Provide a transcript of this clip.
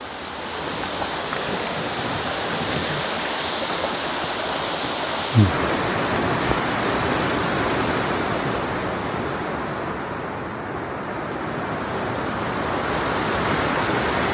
(no speech)